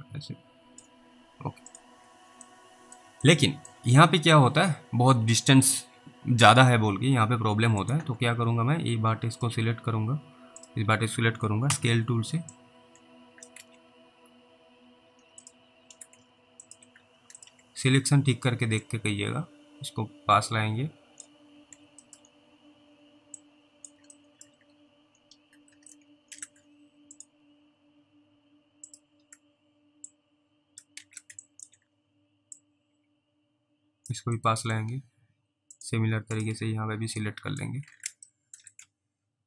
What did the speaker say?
ऐसे। ओके, लेकिन यहाँ पे क्या होता है, बहुत डिस्टेंस ज़्यादा है बोल के यहाँ पे प्रॉब्लम होता है। तो क्या करूँगा मैं, एक वर्टेक्स को सिलेक्ट करूँगा, इस वर्टेक्स सिलेक्ट करूँगा स्केल टूल से, सिलेक्शन ठीक करके देख के कहिएगा, इसको पास लाएंगे, इसको भी पास लाएंगे, सिमिलर तरीके से यहाँ पे भी सिलेक्ट कर लेंगे।